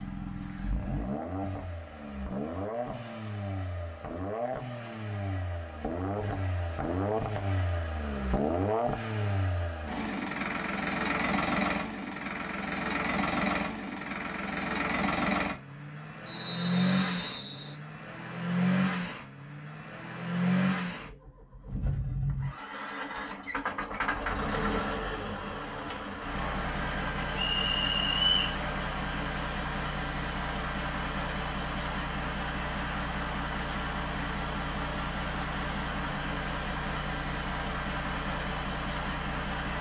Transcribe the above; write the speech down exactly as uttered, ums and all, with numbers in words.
(no speech)